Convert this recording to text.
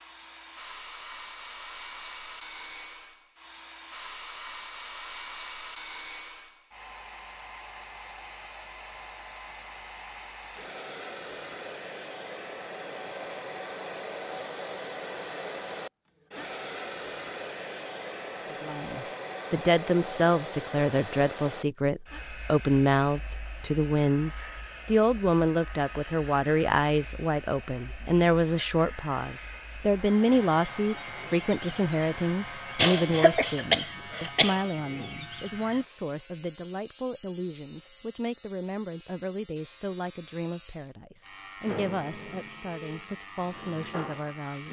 The dead themselves declare their dreadful secrets, open-mouthed, to the winds. The old woman looked up with her watery eyes wide open, and there was a short pause. There had been many lawsuits, frequent disinheritings, and even worse things. But smiling on them is one source of the delightful illusions which make the remembrance of early days so like a dream of paradise, and give us, at starting, such false notions of our value.